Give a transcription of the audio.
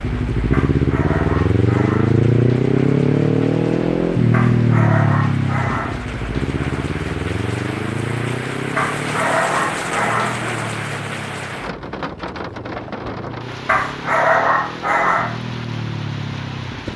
(no speech)